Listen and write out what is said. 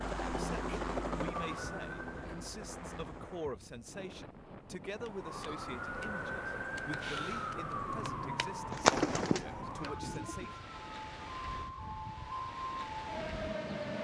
Perception, we may say, consists of a core of sensation, together with associated images, with belief in the present existence of an object to which sensation